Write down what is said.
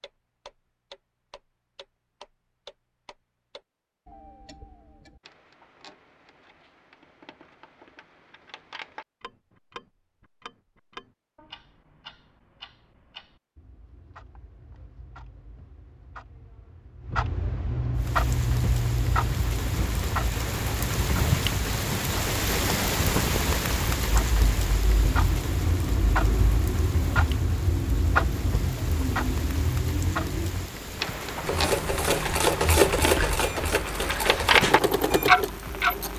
(no speech)